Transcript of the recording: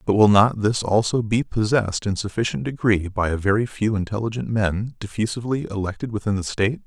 But will not this also be possessed in sufficient degree by a very few intelligent men diffusively elected within the state?